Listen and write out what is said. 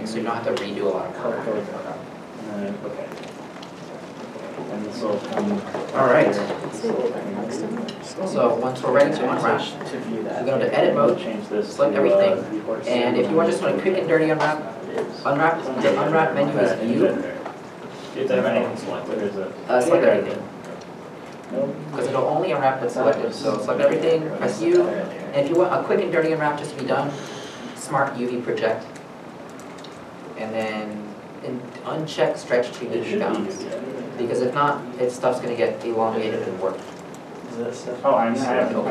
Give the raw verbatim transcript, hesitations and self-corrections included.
So you don't have to redo a lot of code. Uh, okay. And this will come. All right. So once we're ready to unwrap, we go to edit mode, select everything, and if you want just want a quick and dirty unwrap, unwrap, the unwrap menu is U. Do you have anything selected? Or is it? Uh, select everything. Because it'll only unwrap what's selected. So select everything, press U, and if you want a quick and dirty unwrap just to be done, Smart U V project, and then in uncheck stretch to niche bounds. Because if not, its stuff's going to get elongated and warped. Is this stuff? Oh, I'm sorry.